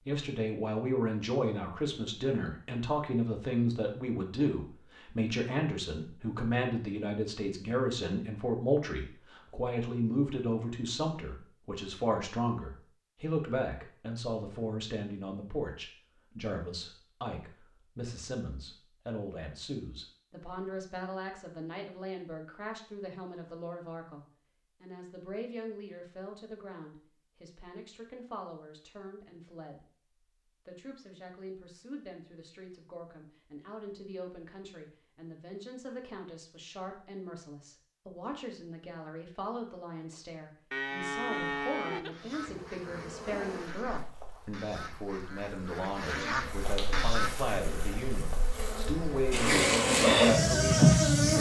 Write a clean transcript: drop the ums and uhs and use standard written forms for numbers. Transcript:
Yesterday, while we were enjoying our Christmas dinner and talking of the things that we would do, Major Anderson, who commanded the United States garrison in Fort Moultrie, quietly moved it over to Sumter, which is far stronger. He looked back and saw the four standing on the porch: Jarvis, Ike, Mrs. Simmons, and old Aunt Suze. The ponderous battle-axe of the Knight of Leyenburg crashed through the helmet of the Lord of Arkell, and as the brave young leader fell to the ground, his panic-stricken followers turned and fled. The troops of Jacqueline pursued them through the streets of Gorkum and out into the open country, and the vengeance of the Countess was sharp and merciless. The watchers in the gallery followed the lion's stare and saw with horror the dancing figure of the despairing young girl. And back towards Madame de Landres, without the fine flag of the Union, still waving